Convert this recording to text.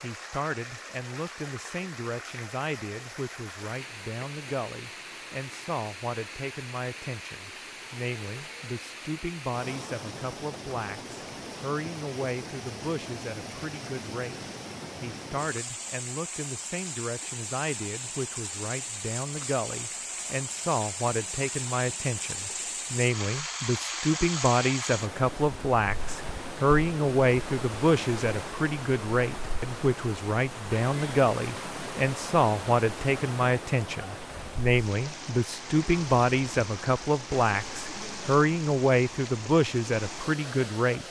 He started and looked in the same direction as I did, which was right down the gully, and saw what had taken my attention, namely, the stooping bodies of a couple of blacks hurrying away through the bushes at a pretty good rate. He started and looked in the same direction as I did, which was right down the gully, and saw what had taken my attention, namely, the stooping bodies of a couple of blacks hurrying away through the bushes at a pretty good rate, which was right down the gully, and saw what had taken my attention, namely, the stooping bodies of a couple of blacks hurrying away through the bushes at a pretty good rate.